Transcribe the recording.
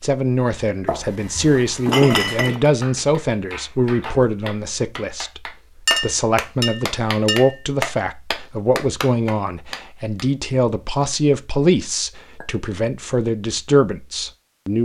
7 North Enders had been seriously wounded, and a dozen South Enders were reported on the sick list. The selectmen of the town awoke to the fact of what was going on and detailed a posse of police to prevent further disturbance.